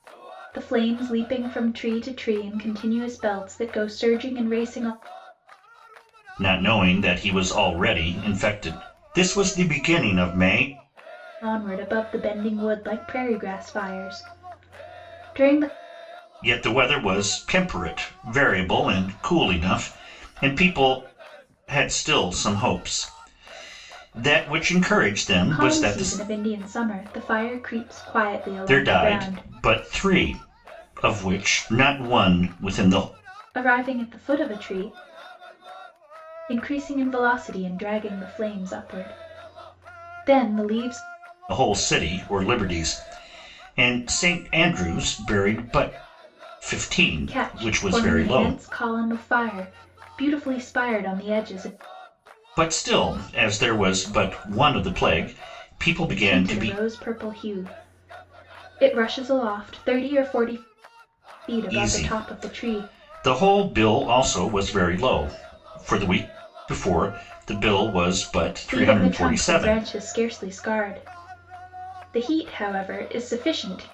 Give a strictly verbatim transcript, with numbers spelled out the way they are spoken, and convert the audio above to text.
the flames leaping from tree to tree in continuous belts that go surging and racing up, not knowing that he was already infected. This was the beginning of May. Onward above the bending wood like prairie grass fires. During the Yet the weather was temperate, variable, and cool enough, and people had still some hopes. That which encouraged them was that the season of Indian summer, the fire creeps quietly along there died the ground, but three, of which not one within the arriving at the foot of a tree, increasing in velocity and dragging the flames upward. Then the leaves the whole city were Liberty's, and Saint Andrew's buried but fifteen, Catch, which was very low. Dense column of fire, beautifully spired on the edges of But still, as there was but one of the plague, people began to be rose-purple hue. It rushes aloft thirty or forty feet above easy. the top of the tree. The whole bill also was very low. For the week before, the bill was but three hundred forty-seven. The branches scarcely scarred. The heat, however, is sufficient